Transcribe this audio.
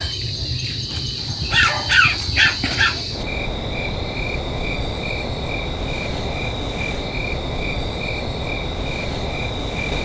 (no speech)